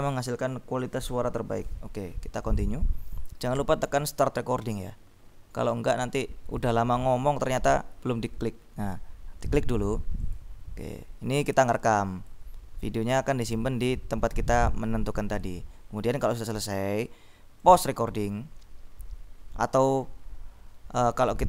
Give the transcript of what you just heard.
menghasilkan kualitas suara terbaik. Oke, kita continue. Jangan lupa tekan start recording ya. Kalau enggak nanti udah lama ngomong ternyata belum diklik. Nah, diklik dulu. Oke, ini kita ngerekam. Videonya akan disimpan di tempat kita menentukan tadi. Kemudian kalau sudah selesai, pause recording. Atau kalau kita